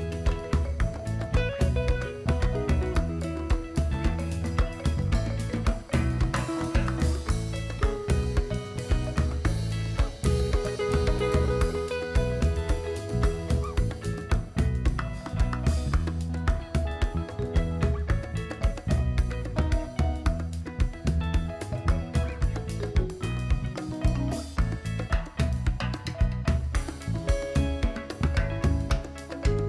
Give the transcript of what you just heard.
(no speech)